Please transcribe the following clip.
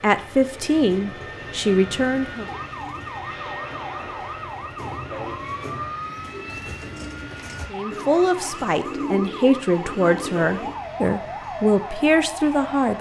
At 15, she returned home. Full of spite and hatred towards her, will pierce through the heart